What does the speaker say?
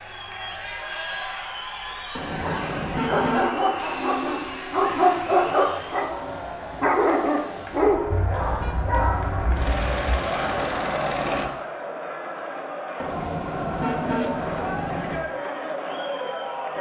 (no speech)